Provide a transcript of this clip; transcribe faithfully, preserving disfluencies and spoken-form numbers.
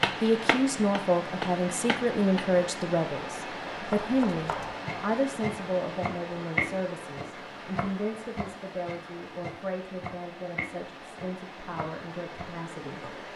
He accused Norfolk of having secretly encouraged the rebels, but Henry, either sensible of that nobleman's services and convinced of his fidelity or afraid to abandon one of such extensive power and great capacity,